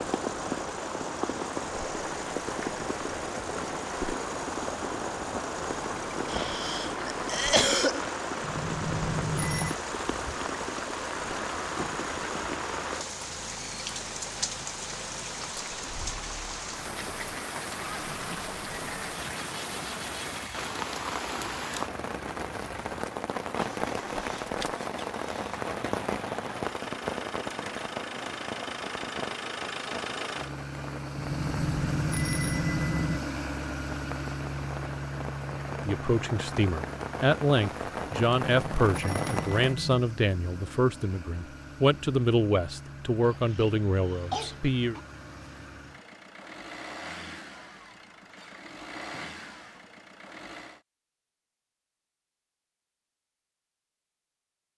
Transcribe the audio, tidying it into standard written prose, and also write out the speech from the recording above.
Approaching steamer. At length, John F. Pershing, the grandson of Daniel, the first immigrant, went to the Middle West to work on building railroads.